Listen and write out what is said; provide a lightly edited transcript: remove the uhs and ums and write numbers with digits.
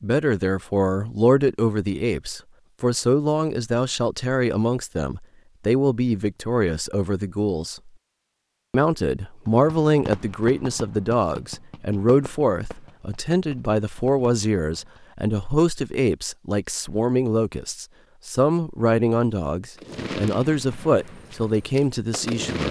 Better, therefore, lord it over the apes, for so long as thou shalt tarry amongst them, they will be victorious over the ghouls. Mounted, marveling at the greatness of the dogs, and rode forth, attended by the 4 wazirs, and a host of apes like swarming locusts, some riding on dogs, and others afoot, till they came to the seashore.